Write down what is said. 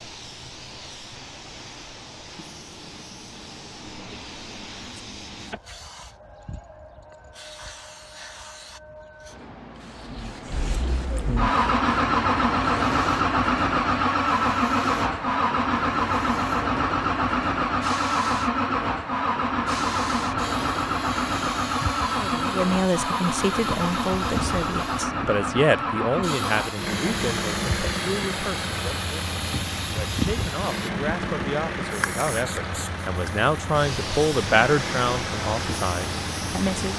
Others have been seated and unfold their serviettes. But as yet, the only inhabitant who we've been with is a peculiar person who had shaken off the grasp of the officer without effort, and was now trying to pull the battered crown from off his eyes. That message